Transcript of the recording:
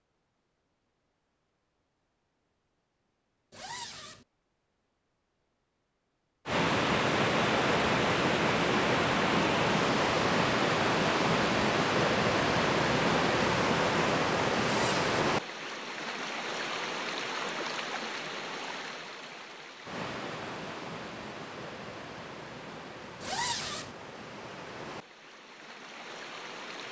(no speech)